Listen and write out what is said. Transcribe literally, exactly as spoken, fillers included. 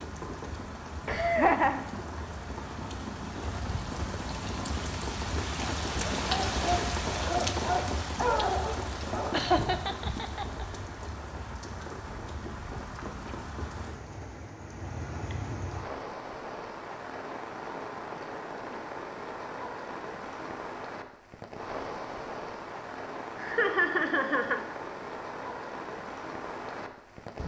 (no speech)